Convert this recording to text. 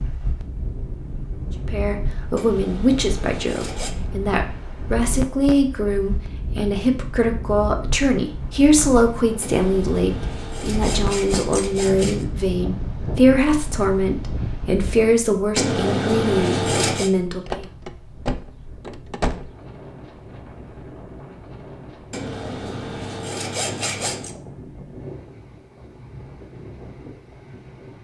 pair of women witches by Jove, and that rascally groom and a hypocritical attorney. Here soliloquied Stanley Blake in that gentleman's ordinary vein. Fear hath torment, and fear is the worst ingredient in mental pain.